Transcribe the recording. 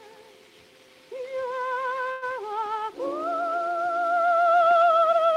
(no speech)